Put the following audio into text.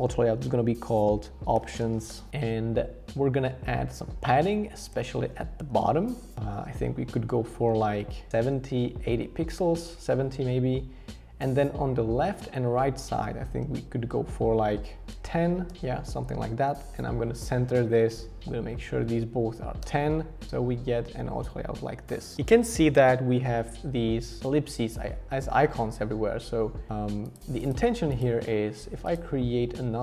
auto layout is going to be called options, and we're going to add some padding, especially at the bottom. I think we could go for like 70, 80 pixels, 70 maybe. And then on the left and right side, I think we could go for like 10, yeah, something like that. And I'm gonna center this. I'm gonna make sure these both are 10, so we get an auto layout like this. You can see that we have these ellipses as icons everywhere. So the intention here is if I create another